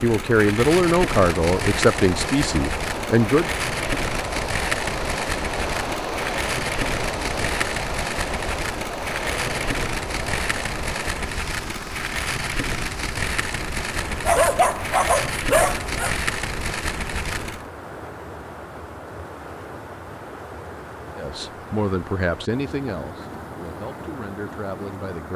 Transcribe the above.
He will carry little or no cargo, excepting specie, and goods. Yes, more than perhaps anything else, will help to render traveling by the